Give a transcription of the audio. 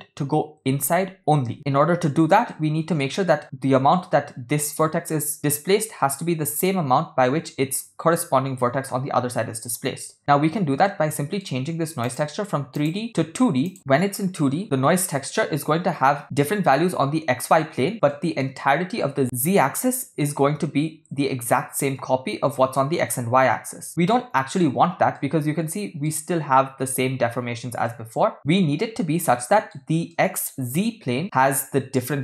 to go inside only. In order to do that, we need to make sure that the amount that this vertex is displaced has to be the same amount by which its corresponding vertex on the other side is displaced. Now we can do that by simply changing this noise texture from 3D to 2D. When it's in 2D, the noise texture is going to have different values on the XY plane, but the entirety of the Z axis is going to be the exact same copy of what's on the X and Y axis. We don't actually want that because you can see we still have the same deformations as before. We need it to be such that the XZ plane has the different